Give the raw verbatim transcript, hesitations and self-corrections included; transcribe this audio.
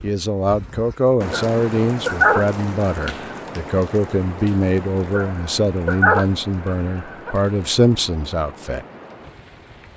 He is allowed cocoa and sardines with bread and butter. The cocoa can be made over an acetylene Bunsen burner, part of Simpson's outfit.